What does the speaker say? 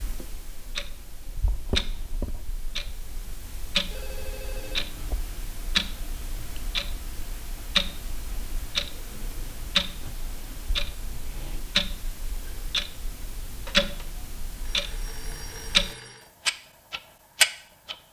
(no speech)